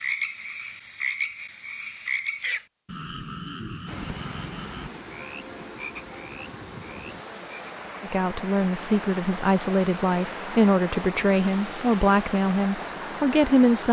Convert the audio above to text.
Out to learn the secret of his isolated life in order to betray him or blackmail him or get him in some